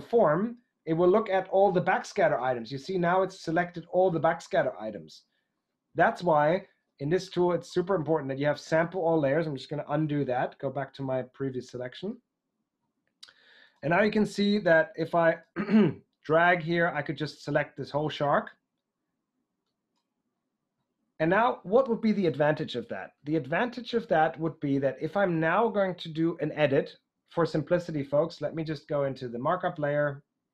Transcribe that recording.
form, it will look at all the backscatter items. You see now it's selected all the backscatter items. That's why in this tool, it's super important that you have sample all layers. I'm just going to undo that, go back to my previous selection. And now you can see that if I drag here, I could just select this whole shark. And now what would be the advantage of that? The advantage of that would be that if I'm now going to do an edit, for simplicity, folks, let me just go into the markup layer,